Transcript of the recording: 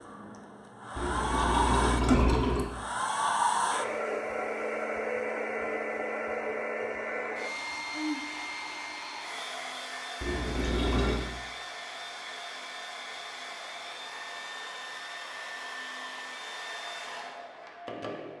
(no speech)